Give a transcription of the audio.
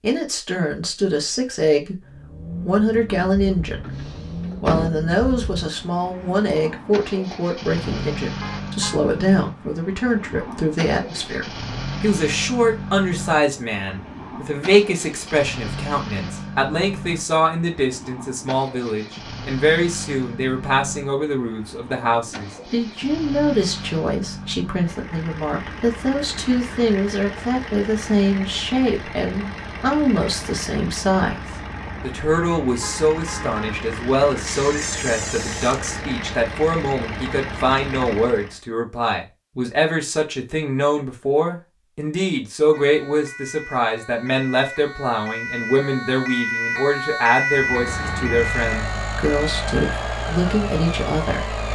In its stern stood a 6-egg, 100-gallon engine, while in the nose was a small 1-egg, 14-quart braking engine to slow it down for the return trip through the atmosphere. He was a short, undersized man with a vacant expression of countenance. At length they saw in the distance a small village, and very soon they were passing over the roofs of the houses. "Did you notice, Joyce," she presently remarked, "that those two things are exactly the same shape and almost the same size?" The turtle was so astonished as well as so distressed at the duck's speech that for a moment he could find no words to reply. Was ever such a thing known before? Indeed, so great was the surprise that men left their plowing and women their weaving in order to add their voices to their friends. Girls stood looking at each other.